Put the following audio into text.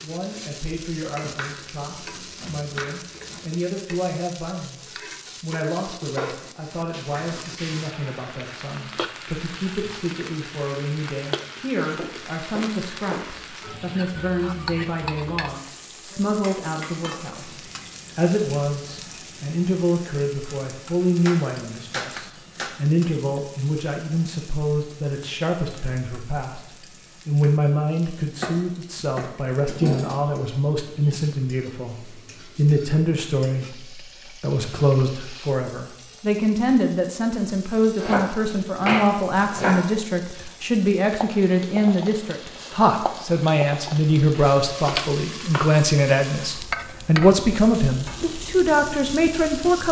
One, I paid for your article, Chop, my dear, and the other two I have bound. When I lost the rest, I thought it wise to say nothing about that sum, but to keep it secretly for a rainy day. Here are some of the scraps of Miss Burns' day-by-day log, smuggled out of the workhouse. As it was, an interval occurred before I fully knew my own distress, an interval in which I even supposed that its sharpest pangs were past, and when my mind could soothe itself by resting on all that was most innocent and beautiful, in the tender story that was closed forever. They contended that sentence imposed upon a person for unlawful acts in the district should be executed in the district. Ha! Said my aunt, knitting her brows thoughtfully and glancing at Agnes. And what's become of him? 2 doctors, matron, 4